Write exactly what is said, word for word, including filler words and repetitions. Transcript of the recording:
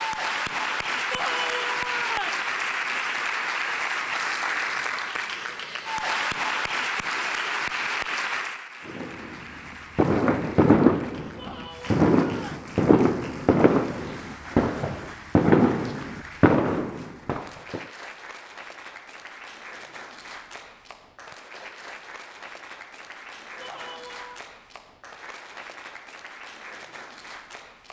(no speech)